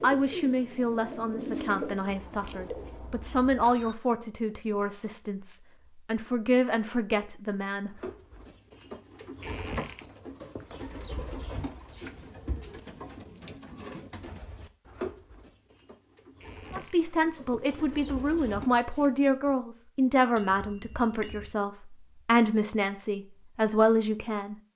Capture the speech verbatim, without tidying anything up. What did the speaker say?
I wish you may feel less on this account than I have suffered, but summon all your fortitude to your assistance, and forgive and forget the man." "Be sensible, it would be the ruin of my poor dear girls. Endeavour, madam, to comfort yourself, and Miss Nancy, as well as you can.